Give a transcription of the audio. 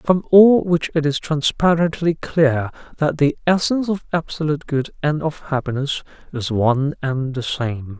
from all which it is transparently clear that the essence of absolute good and of happiness is one and the same.